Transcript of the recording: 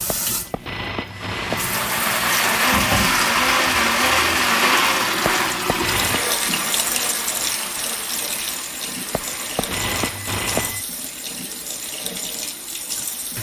(no speech)